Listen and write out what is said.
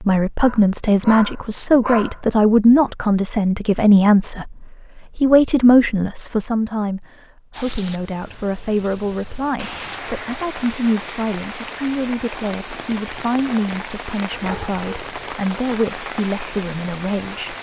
My repugnance to his magic was so great that I would not condescend to give any answer. He waited motionless for some time, hoping no doubt for a favourable reply, but as I continued silent he angrily declared that he would find means to punish my pride, and therewith he left the room in a rage.